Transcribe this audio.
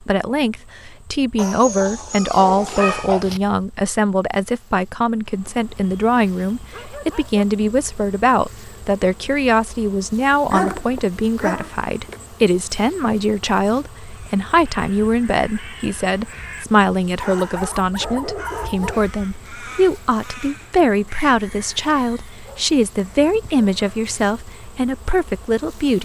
But at length, tea being over, and all, both old and young, assembled as if by common consent in the drawing-room, it began to be whispered about that their curiosity was now on the point of being gratified. "It is 10, my dear child, and high time you were in bed," he said, smiling at her look of astonishment, came toward them. "You ought to be very proud of this child. She is the very image of yourself, and a perfect little beauty."